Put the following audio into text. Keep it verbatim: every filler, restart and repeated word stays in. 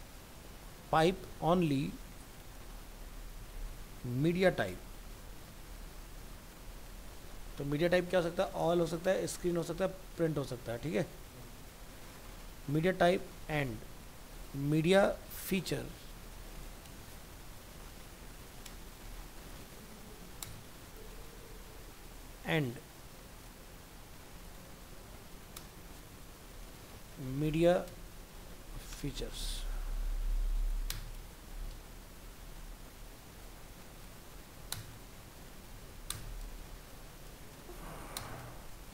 pipe only media type, तो media type क्या हो सकता है, ऑल हो सकता है, स्क्रीन हो सकता है, प्रिंट हो सकता है, ठीक है। Media type and media feature and media features,